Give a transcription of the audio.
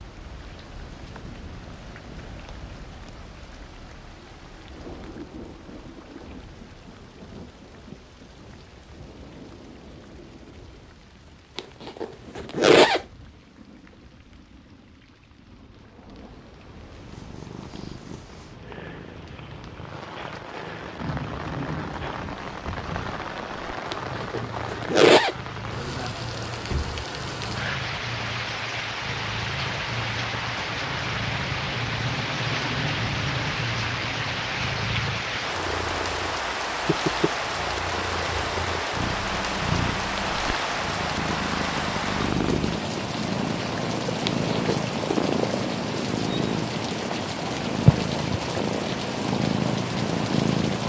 (no speech)